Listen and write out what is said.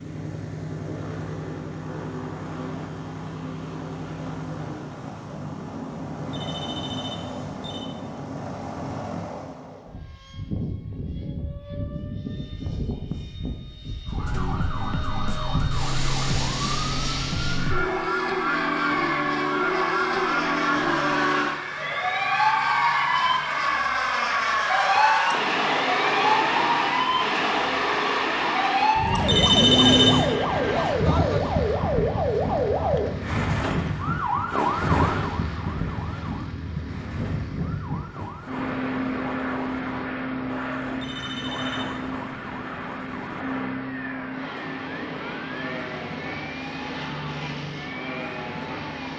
(no speech)